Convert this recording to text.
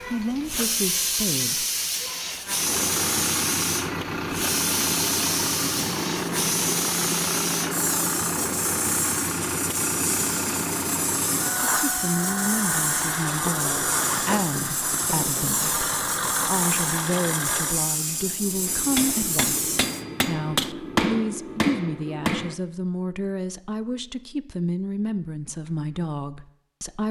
He then took his spade and added them up. I shall be very much obliged if you will come at once. Now, please give me the ashes of the mortar, as I wish to keep them in remembrance of my dog.